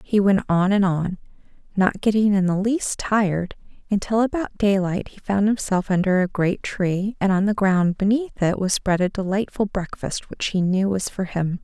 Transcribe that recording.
He went on, not getting in the least tired, until about daylight he found himself under a great tree, and on the ground beneath it was spread a delightful breakfast which he knew was for him.